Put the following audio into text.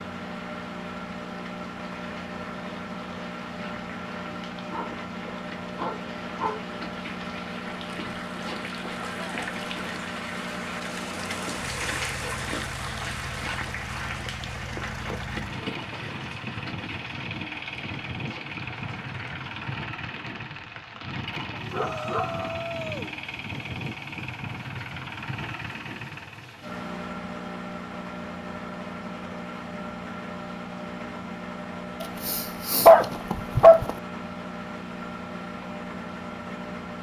(no speech)